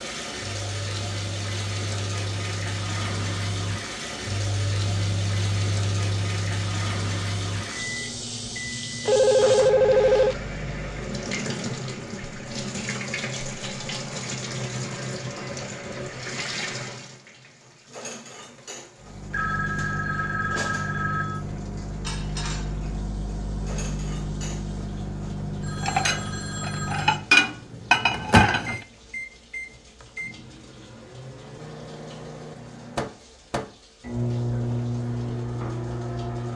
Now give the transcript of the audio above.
(no speech)